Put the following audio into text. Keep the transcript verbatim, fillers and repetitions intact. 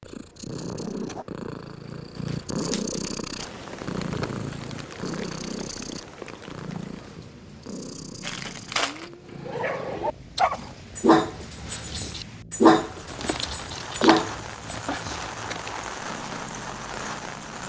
(no speech)